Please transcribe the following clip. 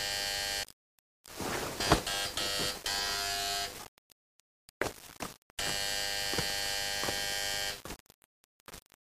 (no speech)